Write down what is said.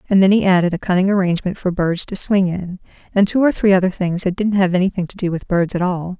and then he added a cunning arrangement for birds to swing in, and 2 or 3 other things that didn't have anything to do with birds at all.